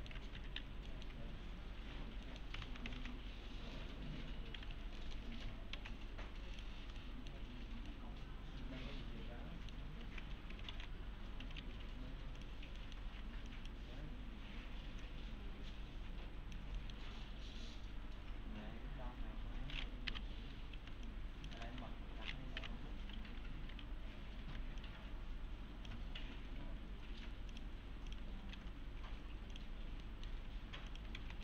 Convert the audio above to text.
(no speech)